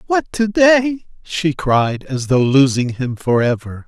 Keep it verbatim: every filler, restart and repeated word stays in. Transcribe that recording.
"What today?" she cried, as though losing him forever.